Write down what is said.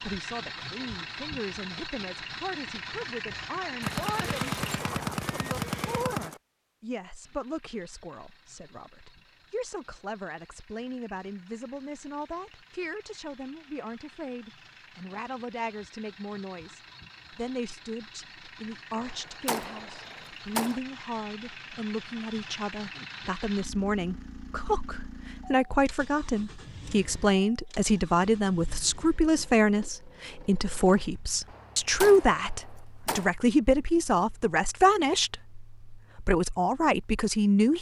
But he saw the clinging fingers and hit them as hard as he could with an iron rod from the floor. Yes, but look here, Squirrel, said Robert. You're so clever at explaining about invisibleness and all that. Here to show them we aren't afraid. And rattle the daggers to make more noise. Then they stood in the arched gatehouse, breathing hard and looking at each other. Got them this morning. Cook! And I'd quite forgotten, he explained as he divided them with scrupulous fairness into 4 heaps. It's true that, directly he bit a piece off, the rest vanished. But it was all right because he knew